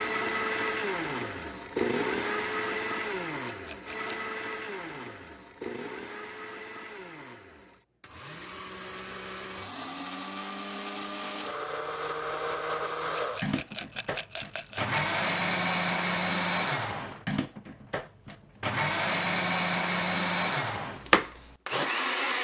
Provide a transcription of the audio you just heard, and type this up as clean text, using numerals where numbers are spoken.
(no speech)